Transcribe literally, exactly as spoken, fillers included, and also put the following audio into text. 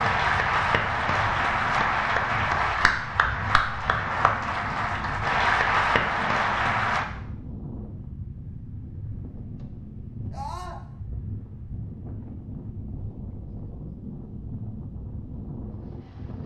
(no speech)